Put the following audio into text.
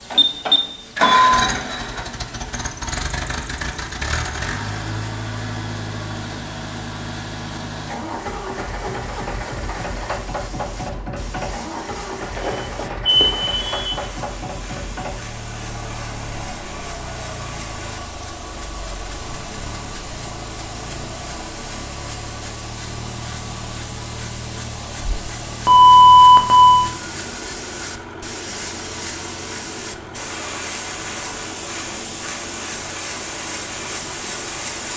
(no speech)